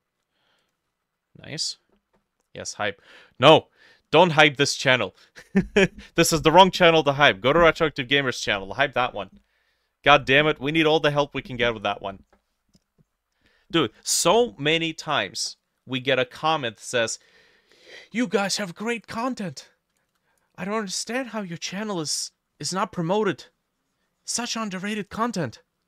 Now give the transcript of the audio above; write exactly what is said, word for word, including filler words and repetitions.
Nice. Yes, hype. No! Don't hype this channel. This is the wrong channel to hype. Go to Retroactive Gamers channel. Hype that one. God damn it. We need all the help we can get with that one. Dude, so many times we get a comment that says, you guys have great content. I don't understand how your channel is, is not promoted. Such underrated content.